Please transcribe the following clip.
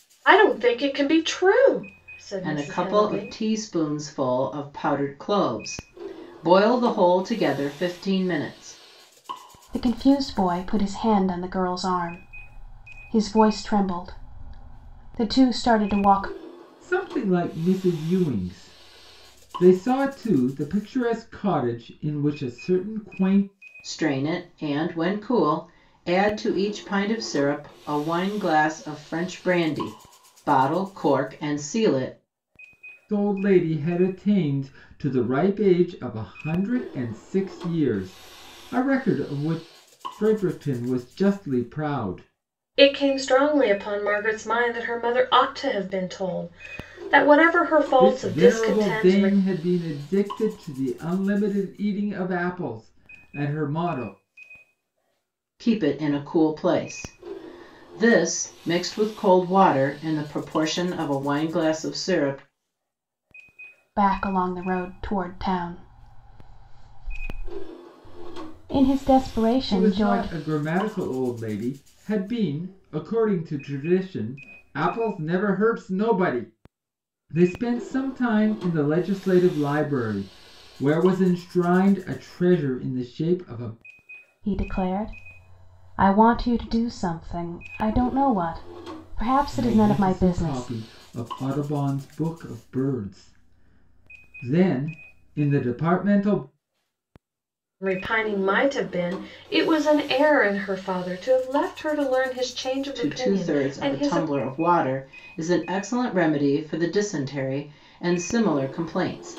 I don't think it can be true, said Mrs. And a couple of teaspoons full of powdered cloves. Boil the whole together 15 minutes. The confused boy put his hand on the girl's arm. His voice trembled. The two started to walk. Something like Mrs. Ewing's. They saw, too, the picturesque cottage in which a certain quaint... Strain it, and, when cool, add to each pint of syrup a wine glass of French brandy. Bottle, cork, and seal it. The old lady had attained to the ripe age of 106 years, a record of which Fredericton was justly proud. It came strongly upon Margaret's mind that her mother ought to have been told that whatever her faults of discontent... This venerable dame had been addicted to the unlimited eating of apples, and her motto, keep it in a cool place. This, mixed with cold water in the proportion of a wineglass of syrup, back along the road toward town. In his desperation, George... She was not a grammatical old lady, had been, according to tradition, apples never hurts nobody. They spent some time in the legislative library, where was enshrined a treasure in the shape of a... He declared, I want you to do something. I don't know what. Perhaps it is none of my business. Copy of Audubon's Book of Birds. Then, in the departmental... Repining might have been, it was an error in her father to have left her to learn his change of opinion. 2/3 of a tumbler of water is an excellent remedy for the dysentery and similar complaints.